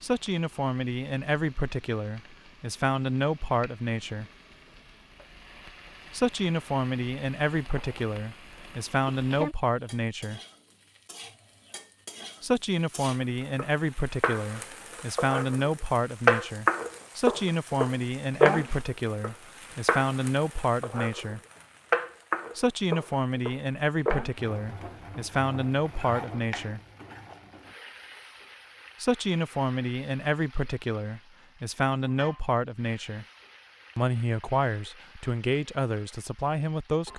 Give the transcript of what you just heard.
Such a uniformity in every particular is found in no part of nature. Such a uniformity in every particular is found in no part of nature. Such a uniformity in every particular is found in no part of nature. Such a uniformity in every particular is found in no part of nature. Such a uniformity in every particular is found in no part of nature. Such a uniformity in every particular is found in no part of nature. Money he acquires to engage others to supply him with those